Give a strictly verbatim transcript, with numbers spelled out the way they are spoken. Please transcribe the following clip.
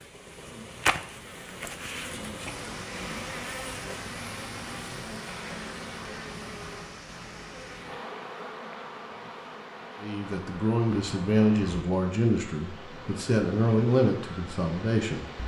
That the growing disadvantages of large industry would set an early limit to consolidation.